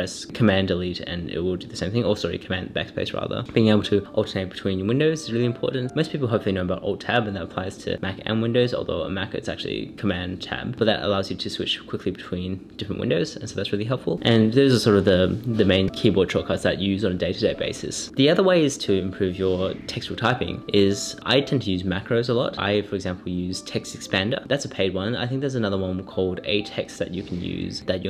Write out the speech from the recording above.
press Command Delete and it will do the same thing. Oh sorry, Command Backspace rather. Being able to alternate between your windows is really important. Most people hopefully know about Alt Tab, and that applies to Mac and Windows, although on Mac it's actually Command Tab, but that allows you to switch quickly between different windows, and so that's really helpful. And those are sort of the main keyboard shortcuts that you use on a day-to-day basis. The other ways to improve your textual typing is I tend to use macros a lot. I, for example, use Text Expander. That's a paid one. I think there's another one called Atext that you can use that you